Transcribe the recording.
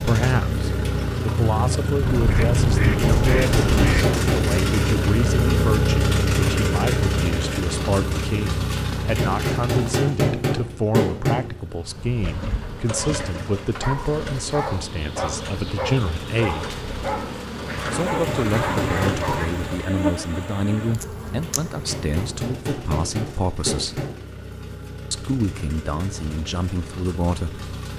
Perhaps the philosopher who addresses the indirect abuse of the language of reason and virtue which he might have used to a Spartan king had not condescended to form a practicable scheme consistent with the temper and circumstances of a degenerate age. So the doctor left the boy to play with the animals in the dining room and went upstairs to look for passing porpoises. School came dancing and jumping through the water,